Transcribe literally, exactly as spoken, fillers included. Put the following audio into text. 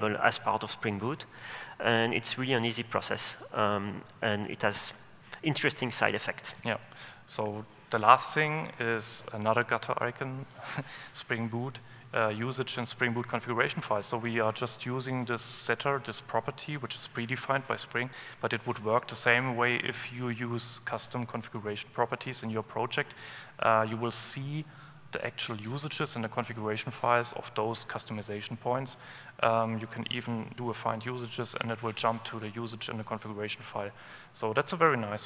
as part of Spring Boot. And it's really an easy process. Um, and it has interesting side effects. Yeah. So the last thing is another Gutter icon, Spring Boot, uh, usage in Spring Boot configuration files. So we are just using this setter, this property, which is predefined by Spring, but it would work the same way if you use custom configuration properties in your project. Uh, you will see the actual usages in the configuration files of those customization points. Um, you can even do a find usages, and it will jump to the usage in the configuration file. So that's a very nice